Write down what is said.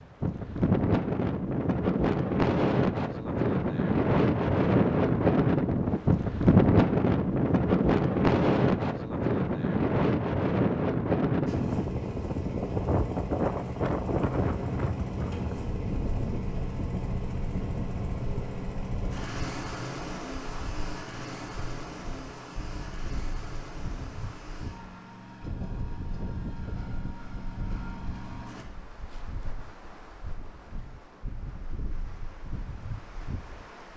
There's nothing in there. There's nothing in there.